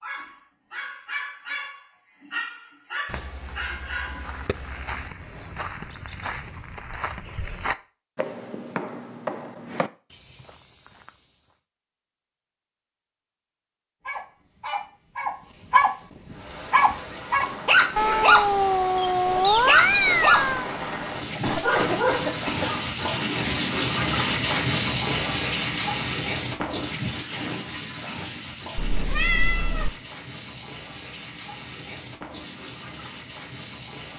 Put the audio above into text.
(no speech)